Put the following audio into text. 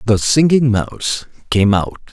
The Singing Mouse came out.